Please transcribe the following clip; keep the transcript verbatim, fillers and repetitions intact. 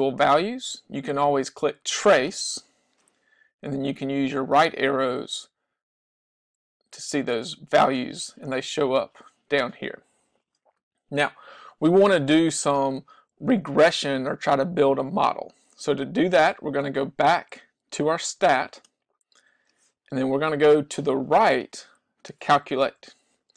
values, you can always click trace, and then you can use your right arrows to see those values, and they show up down here. Now, we want to do some regression or try to build a model. So to do that, we're going to go back to our stat, and then we're going to go to the right to calculate.